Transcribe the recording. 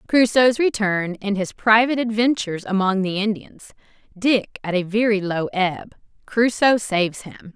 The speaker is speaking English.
Crusoe's return and his private adventures among the Indians. Dick at a very low ebb. Crusoe saves him.